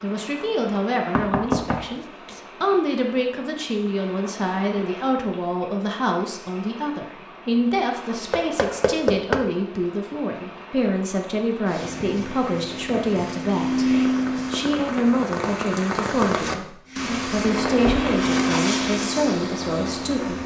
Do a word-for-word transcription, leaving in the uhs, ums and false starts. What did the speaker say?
It was revealed, however, on inspection, only the brick of the chimney on one side and the outer wall of the house on the other. In depth, the space extended only to the flooring. Appearance of Jenny Brice being published shortly after that, she and her mother had driven to Thornville, but the station agent there was sullen as well as stupid.